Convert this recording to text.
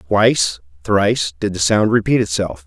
Twice, thrice did the sound repeat itself.